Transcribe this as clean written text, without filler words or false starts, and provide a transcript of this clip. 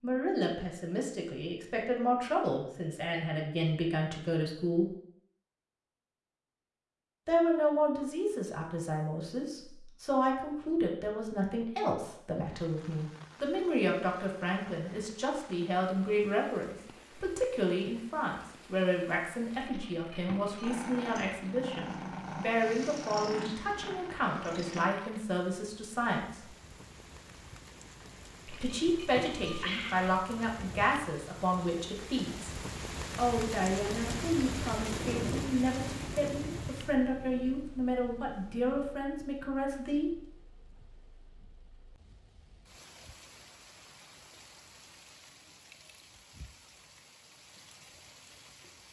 Marilla pessimistically expected more trouble since Anne had again begun to go to school. There were no more diseases after zymosis, so I concluded there was nothing else the matter with me. The memory of Dr. Franklin is justly held in great reverence, particularly in France, where a waxen effigy of him was recently on exhibition, bearing the following touching account of his life and services to science. To cheat vegetation by locking up the gases upon which it feeds. Oh, Diana, will you promise faithfully never to forget me, the friend of your youth, no matter what dearer friends may caress thee?